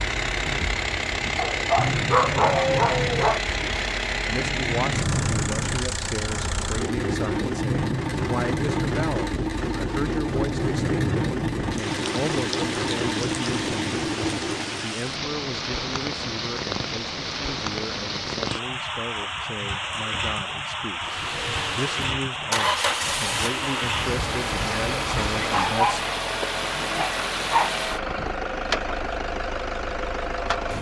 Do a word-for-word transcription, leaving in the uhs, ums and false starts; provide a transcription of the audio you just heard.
Mister Watson came rushing upstairs, greatly excited, saying, "Why, Mister Ballard, I heard your voice distinctly, and almost understand what you were saying." The Emperor was given the receiver and placed it to his ear, and suddenly startled, saying, "My God, it speaks." This amused all, and greatly interested the man, saying, "And thus